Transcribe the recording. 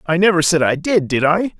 I never said I did I?